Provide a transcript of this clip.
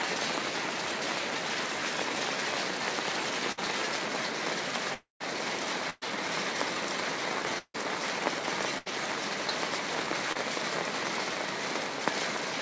(no speech)